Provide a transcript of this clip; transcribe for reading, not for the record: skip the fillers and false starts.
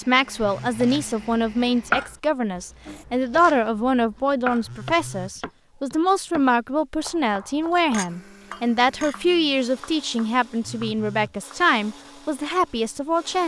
Maxwell, as the niece of one of Maine's ex-governors and the daughter of one of Boydon's professors, was the most remarkable personality in Wareham, and that her few years of teaching happened to be in Rebecca's time was the happiest of all chances.